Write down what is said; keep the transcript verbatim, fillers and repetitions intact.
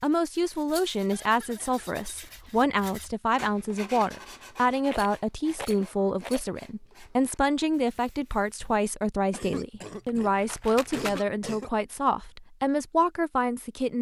A most useful lotion is acid sulfurous, one ounce to five ounces of water, adding about a teaspoonful of glycerin, and sponging the affected parts twice or thrice daily. And rice boiled together until quite soft, and Miss Walker finds the kitten